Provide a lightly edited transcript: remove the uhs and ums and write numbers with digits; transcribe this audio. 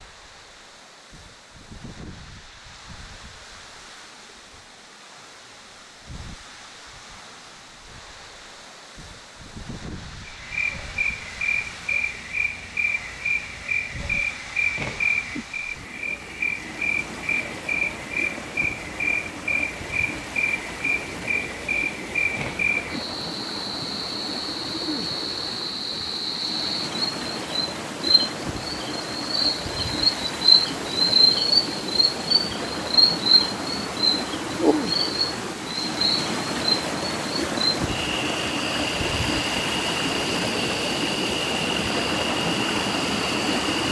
(no speech)